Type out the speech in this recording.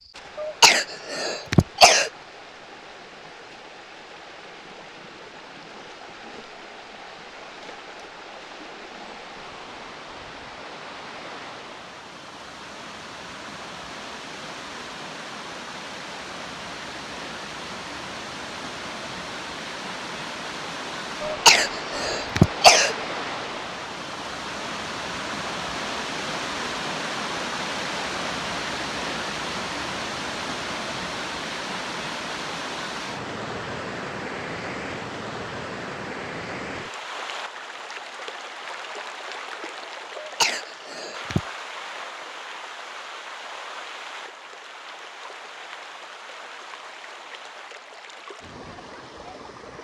(no speech)